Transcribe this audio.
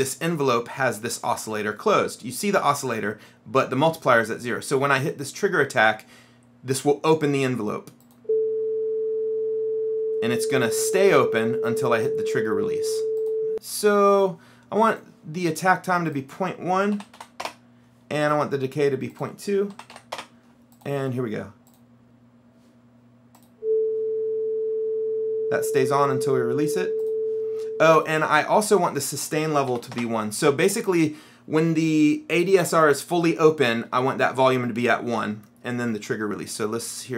this envelope has this oscillator closed. You see the oscillator, but the multiplier is at 0. So when I hit this trigger attack, this will open the envelope. And it's going to stay open until I hit the trigger release. So I want the attack time to be 0.1, and I want the decay to be 0.2, and here we go. That stays on until we release it. Oh, and I also want the sustain level to be 1. So basically, when the ADSR is fully open, I want that volume to be at 1, and then the trigger release. So let's hear.